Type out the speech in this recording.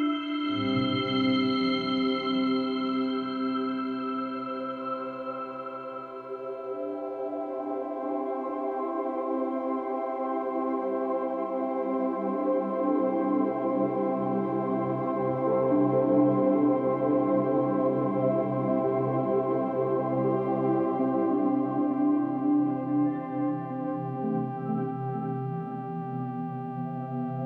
(no speech)